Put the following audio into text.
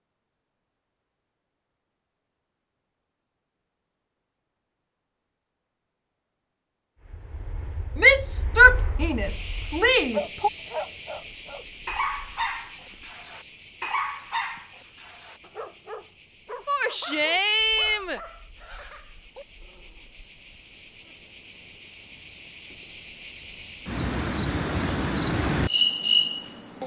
Mr. Penis, please pull. For shame!